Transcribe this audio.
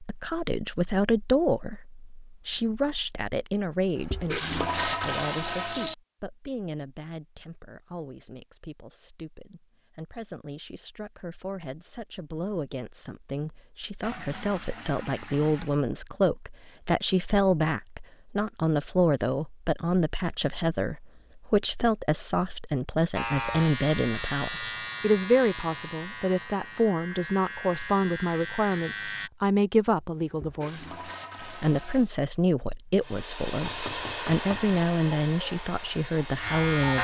a cottage without a door. She rushed at it in a rage and smashed the wall with her feet. But being in a bad temper always makes people stupid, and presently she struck her forehead such a blow against something, she thought herself it felt like the old woman's cloak, that she fell back, not on the floor though, but on the patch of heather, which felt as soft and pleasant as any bed in the palace. It is very possible that if that form does not correspond with my requirements, I may give up a legal divorce. And the princess knew what it was full of, and every now and then she thought she heard the howling of